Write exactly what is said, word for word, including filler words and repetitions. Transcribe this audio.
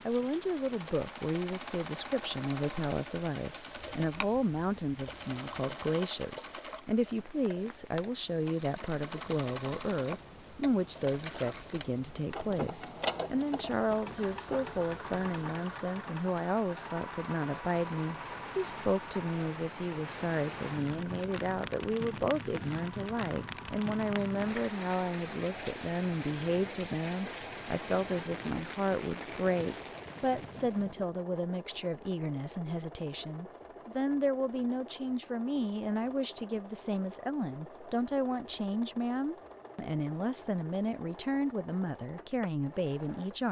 I will lend you a little book where you will see a description of the Talus of ice, and of whole mountains of snow called glaciers, and if you please, I will show you that part of the globe, or earth, in which those effects begin to take place. And then Charles, who is so full of fun and nonsense, and who I always thought could not abide me, he spoke to me as if he was sorry for me, and made it out that we were both ignorant alike. And when I remembered how I had looked at them and behaved to them, I felt as if my heart would break. "But," said Matilda, with a mixture of eagerness and hesitation, "then there will be no change for me, and I wish to give the same as Ellen. Don't I want change, ma'am?" And in less than a minute returned with the mother, carrying a babe in each arm.